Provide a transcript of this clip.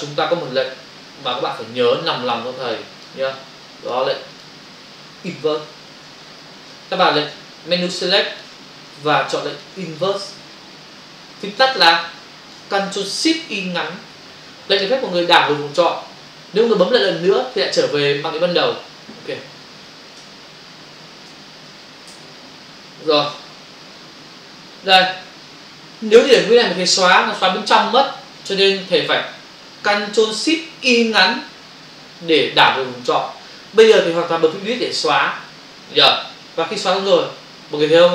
Chúng ta có một lệnh mà các bạn phải nhớ nằm lòng cho thầy nhá. Đó là lệnh invert. Các bạn lệnh menu select và chọn lệnh invert. Phím tắt là Ctrl Shift Y ngắn. Lệnh được phép một người đảo về vùng chọn. Nếu người bấm lại lần nữa thì lại trở về bằng cái ban đầu. Ok. Rồi. Đây. Nếu để nguyên này mà thầy xóa, nó xóa bên trong mất, cho nên thầy phải Ctrl Shift Y ngắn để đảo về vùng chọn. Bây giờ thì hoàn toàn bấm phím delete để xóa. Và khi xóa xong rồi, mọi người thấy không?